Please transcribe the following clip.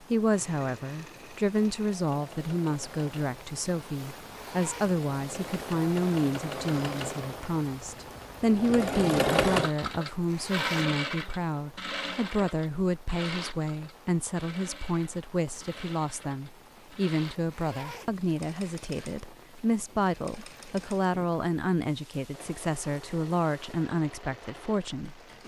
He was, however, driven to resolve that he must go direct to Sophie, as otherwise he could find no means of doing as he had promised. Then he would be a brother of whom Sophie might be proud, a brother who would pay his way and settle his points at whist if he lost them, even to a brother. Agneta hesitated. Miss Bydel, a collateral and uneducated successor to a large and unexpected fortune,